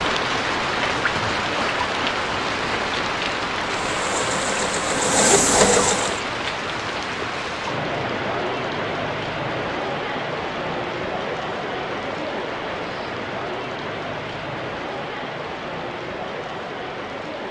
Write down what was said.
(no speech)